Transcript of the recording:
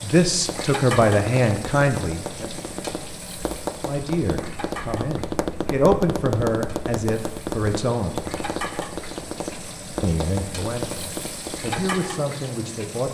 This took her by the hand kindly. "My dear, come in." It opened for her as if for its own. But here was something which they bought